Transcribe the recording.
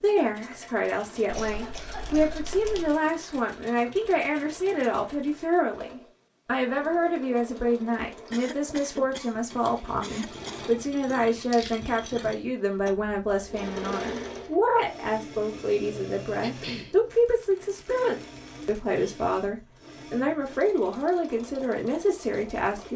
There, cried Elsie at length, we have succeeded in the last one, and I think I understand it all pretty thoroughly. I have ever heard of you as a brave knight, and yet this misfortune must fall upon me. But sooner that I should have been captured by you than by one of less fame and honor." "What?" asked both ladies in a breath. "Don't keep us in suspense," replied his father, "and I am afraid will hardly consider it necessary to ask